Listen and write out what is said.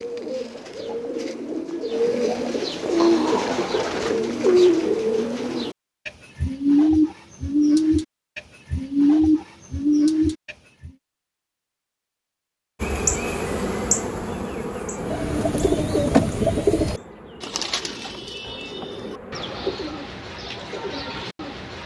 (no speech)